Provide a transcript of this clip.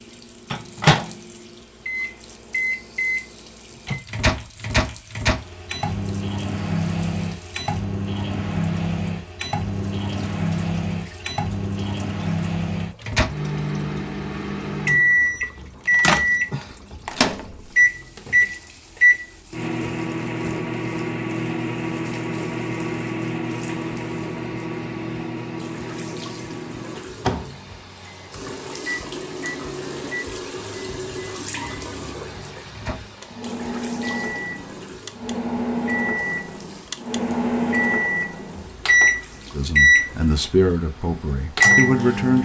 And the spirit of popery, he would return